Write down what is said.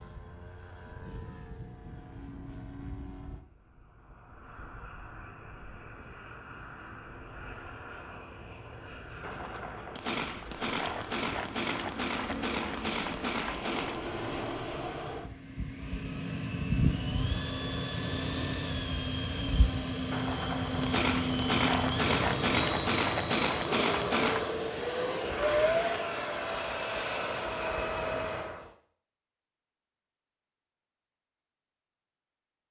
(no speech)